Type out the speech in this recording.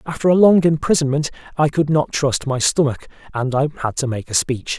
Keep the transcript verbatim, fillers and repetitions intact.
After a long imprisonment, I could not trust my stomach, and I had to make a speech.